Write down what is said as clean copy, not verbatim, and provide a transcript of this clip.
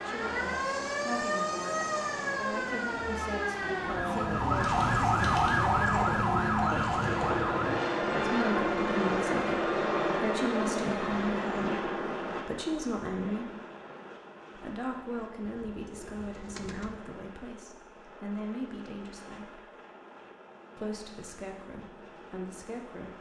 But she is not angry. A dark well can only be discovered in some out-of-the-way place, and there may be dangers there. Close to the Scarecrow, and the Scarecrow